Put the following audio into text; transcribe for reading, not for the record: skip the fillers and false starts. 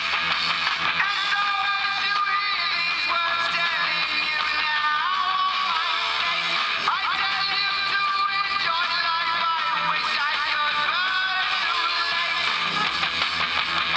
(no speech)